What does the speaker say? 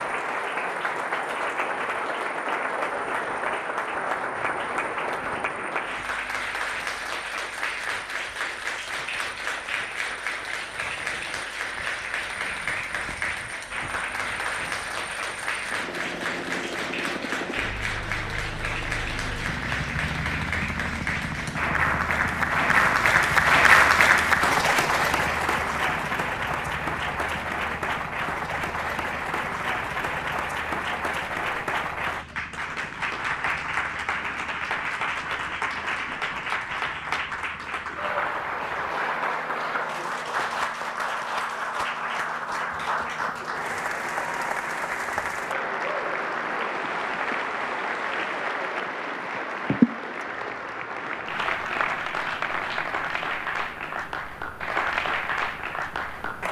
(no speech)